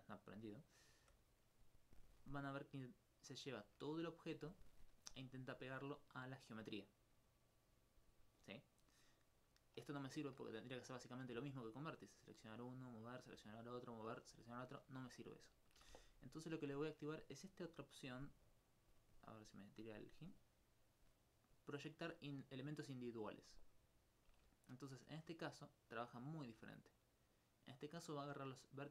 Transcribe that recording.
aprendido, van a ver que se lleva todo el objeto e intenta pegarlo a la geometría. ¿Sí? Esto no me sirve porque tendría que ser básicamente lo mismo que con vértices. Seleccionar uno, mover, seleccionar otro, mover, seleccionar otro. No me sirve eso. Entonces lo que le voy a activar es esta otra opción. A ver si me tira el hint. Proyectar elementos individuales. Entonces en este caso trabaja muy diferente. En este caso va a agarrar los